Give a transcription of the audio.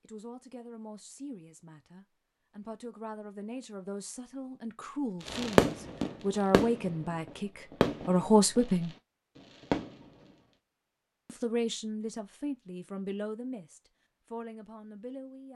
It was altogether a most serious matter, and partook rather of the nature of those subtle and cruel feelings which are awakened by a kick or a horsewhipping. The conflagration lit up faintly from below the mist, falling upon the billowy